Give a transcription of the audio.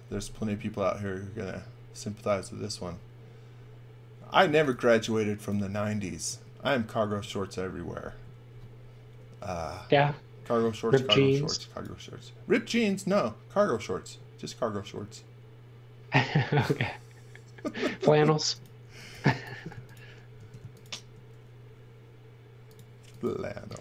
there's plenty of people out here who are going to sympathize with this one. I never graduated from the 90s. I am cargo shorts everywhere. Yeah. Cargo shorts, ripped cargo jeans. Shorts, cargo shorts. Ripped jeans? No. Cargo shorts. Just cargo shorts. Okay. Flannels. Flannel.